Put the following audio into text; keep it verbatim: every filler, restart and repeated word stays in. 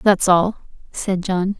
That's all, said John.